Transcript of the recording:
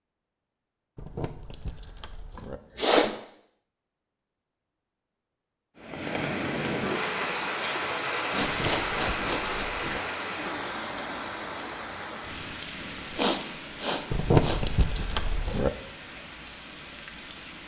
(no speech)